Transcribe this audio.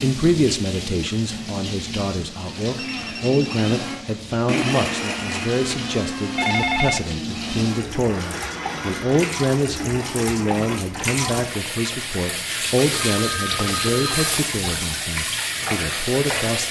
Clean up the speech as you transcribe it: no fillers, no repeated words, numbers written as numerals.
In previous meditations on his daughter's outlook, old Granite had found much that was very suggestive in the precedent of Queen Victoria. When old Granite's inquiry man had come back with his report, old Granite had been very particular about that. He reported across